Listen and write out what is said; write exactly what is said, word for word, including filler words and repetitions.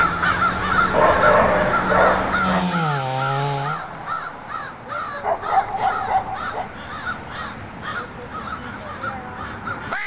(no speech)